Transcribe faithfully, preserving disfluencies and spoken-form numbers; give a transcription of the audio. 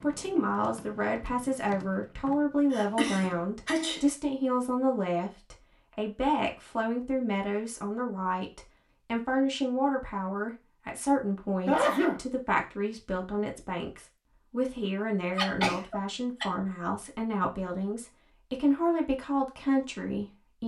For two miles, the road passes over tolerably level ground, distant hills on the left, a beck flowing through meadows on the right, and furnishing water power at certain points to the factories built on its banks. With here and there an old-fashioned farmhouse and outbuildings, it can hardly be called country